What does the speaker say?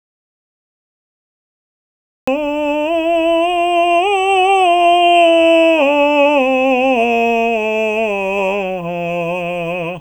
(no speech)